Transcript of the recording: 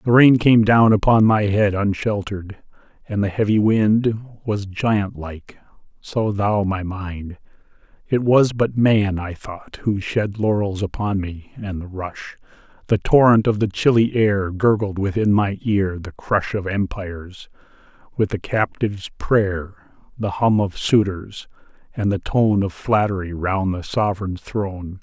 The rain came down upon my head unsheltered, and the heavy wind was giant-like. So thou, my mind, it was but man, I thought, who shed laurels upon me, and the rush, the torrent of the chilly air gurgled within my ear the crush of empires, with the captive's prayer, the hum of suitors, and the tone of flattery round the sovereign's throne.